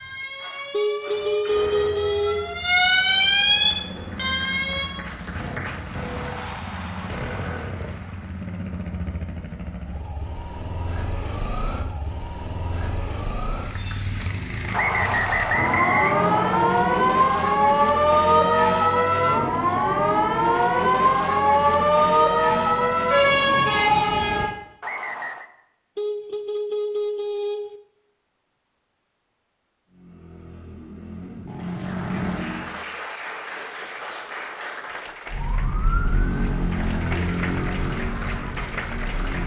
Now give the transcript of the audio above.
(no speech)